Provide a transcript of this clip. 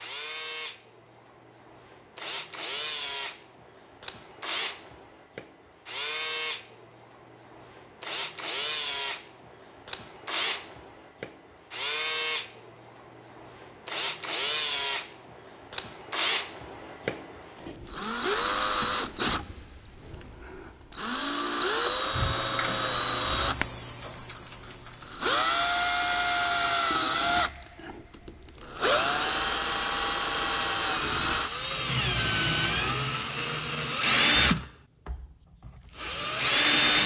(no speech)